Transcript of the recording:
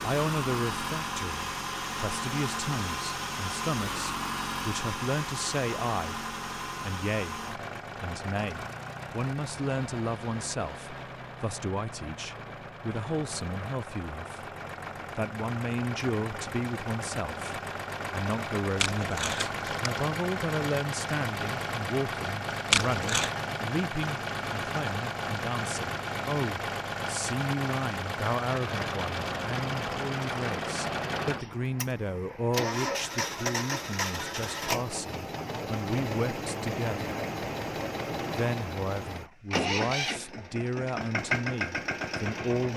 Iona the refractory, fastidious tongues and stomachs, which have learned to say aye, and yea, and nay. One must learn to love oneself, thus do I teach, with a wholesome and healthy love, that one may endure to be with oneself, and not go roaming about. And above all that I learn standing, and walking, and running, and leaping, and climbing, and dancing. Oh, see me rhyme, thou arrogant one, and pouring grace, that the green meadow o'er which the cool evening was just passing, when we wept together. Then, however, was life dearer unto me than all